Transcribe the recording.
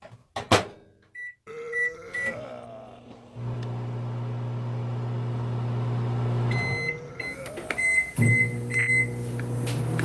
(no speech)